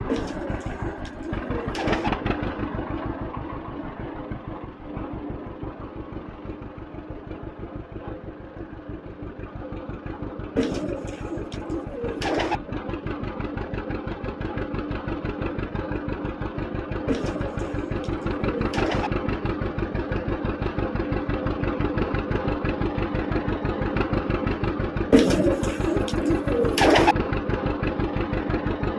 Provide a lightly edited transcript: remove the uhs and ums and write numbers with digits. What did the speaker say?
(no speech)